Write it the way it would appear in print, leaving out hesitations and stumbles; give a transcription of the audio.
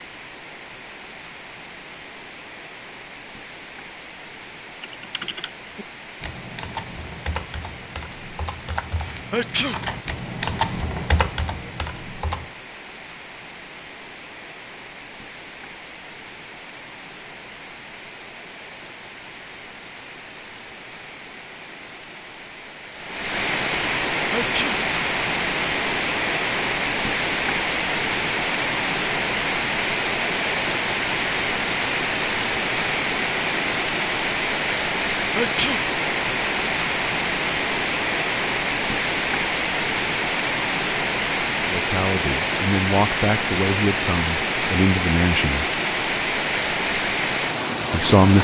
And then walked back the way he had come and into the mansion. I saw Mr.